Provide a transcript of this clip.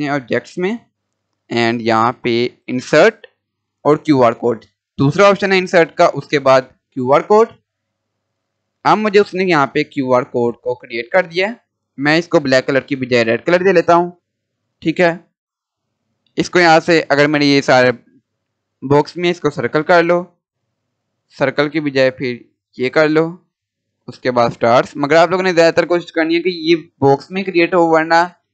Objects में and यहाँ पे इंसर्ट और QR कोड। दूसरा ऑप्शन है इंसर्ट का, उसके बाद QR कोड। अब मुझे उसने यहाँ पे QR कोड को क्रिएट कर दिया है। मैं इसको ब्लैक कलर की बजाय रेड कलर दे लेता हूँ, ठीक है। इसको यहाँ से अगर मेरे ये सारे बॉक्स में इसको सर्कल कर लो, सर्कल की बजाय फिर ये कर लो, उसके बाद स्टार्स। मगर आप लोगों ने ज़्यादातर कोशिश करनी है कि ये बॉक्स में क्रिएट हो, वरना